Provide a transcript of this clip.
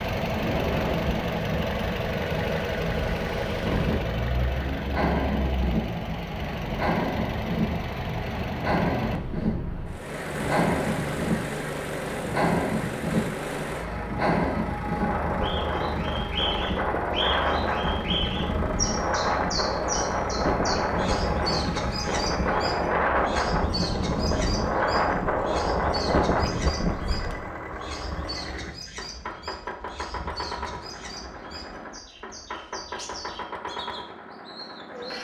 (no speech)